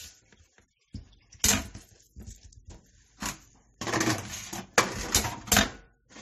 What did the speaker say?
(no speech)